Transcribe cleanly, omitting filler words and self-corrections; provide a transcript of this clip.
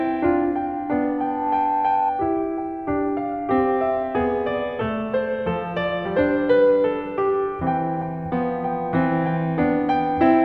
(no speech)